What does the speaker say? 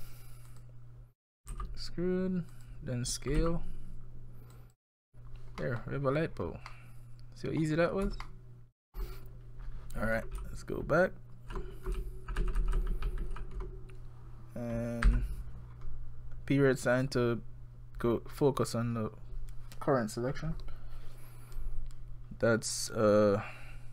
Screwed, then scale. There, we have a light pole. See how easy that was? Alright, let's go back. And period sign to go focus on the current selection. That's